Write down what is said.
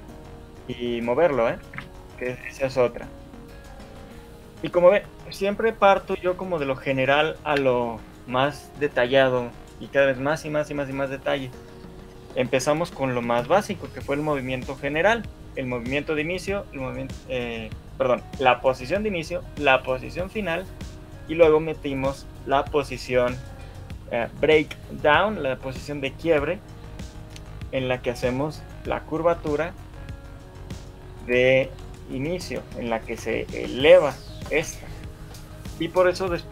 y moverlo, que esa es otra. Y como ven, siempre parto yo como de lo general a lo más detallado y cada vez más y más detalles. Empezamos con lo más básico, que fue el movimiento general, el movimiento de inicio, la posición de inicio, la posición final, y luego metimos la posición breakdown, la posición de quiebre, en la que hacemos la curvatura de inicio, en la que se eleva esta, y por eso después